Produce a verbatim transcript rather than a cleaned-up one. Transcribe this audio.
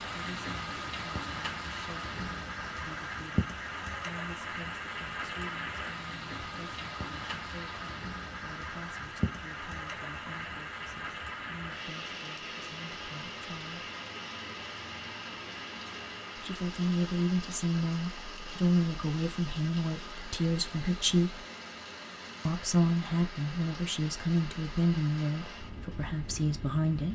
The reason is because I am so dedicated. I am responsible for my students. I am a professional financial therapist. I am responsible to give her for any purposes. I am the best therapist I have ever tried. She felt unable even to say no, could only look away from him and wipe tears from her cheek. Walks on, happy whenever she is coming to a bend in the road, for perhaps he is behind it.